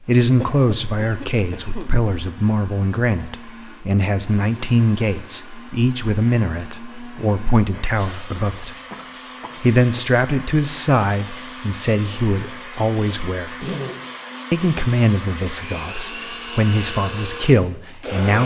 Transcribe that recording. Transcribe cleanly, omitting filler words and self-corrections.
It is enclosed by arcades with pillars of marble and granite, and has 19 gates, each with a minaret, or pointed tower, above it. He then strapped it to his side and said he would always wear it. Taking command of the Visigoths when his father was killed, and now